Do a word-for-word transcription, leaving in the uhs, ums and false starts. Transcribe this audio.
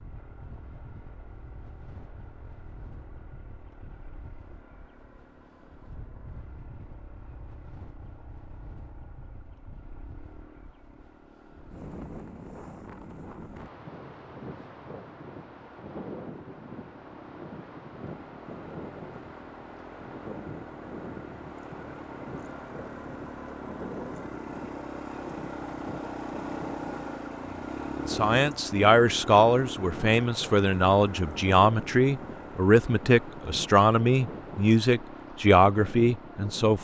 In science, the Irish scholars were famous for their knowledge of geometry, arithmetic, astronomy, music, geography, and so forth.